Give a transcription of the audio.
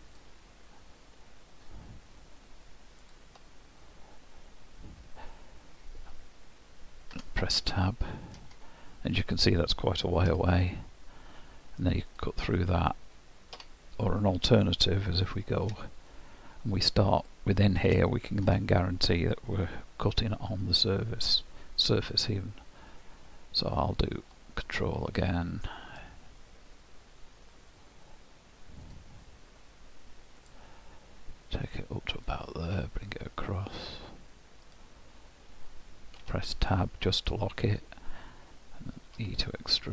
Press tab, and you can see that's quite a way away, and then you cut through that. Or an alternative is if we go and we start within here, we can then guarantee that we're cutting on the surface even. So I'll do Control again, take it up to about there, bring it across, press tab just to lock it, and E to extrude.